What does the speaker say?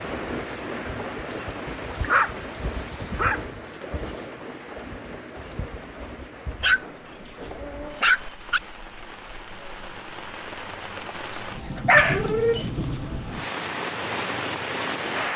(no speech)